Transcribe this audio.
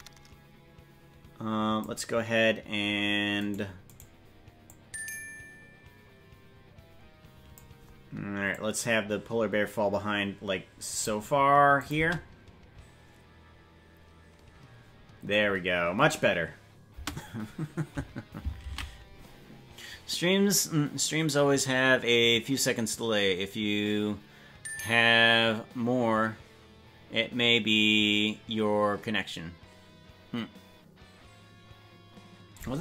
Let's go ahead and... Alright, let's have the polar bear fall behind, like, so far here. There we go. Much better. Streams always have a few seconds delay. If you have more, it may be your connection.